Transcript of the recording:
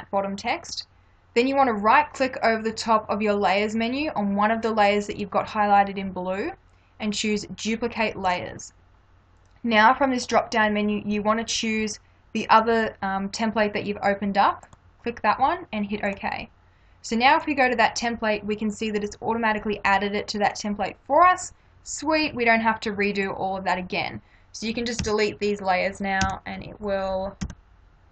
bottom text. Then you want to right click over the top of your layers menu on one of the layers that you've got highlighted in blue and choose duplicate layers. Now from this drop down menu you want to choose the other template that you've opened up, click that one and hit OK. So now if we go to that template we can see that it's automatically added it to that template for us. Sweet, we don't have to redo all of that again. So you can just delete these layers now and it will